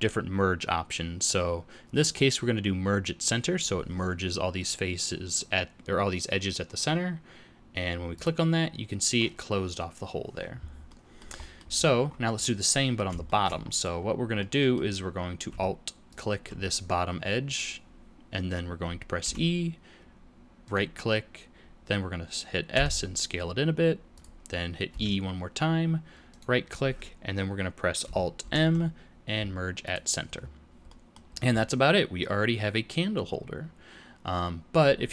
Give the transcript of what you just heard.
different merge options. So in this case, we're going to do merge at center. So it merges all these faces or all these edges at the center. And when we click on that, you can see it closed off the hole there. So now let's do the same, but on the bottom. So what we're going to do is we're going to Alt click this bottom edge, and then we're going to press E, right click, then we're going to hit S and scale it in a bit, then hit E one more time, right click, and then we're going to press Alt M and merge at center. And that's about it. We already have a candle holder. But if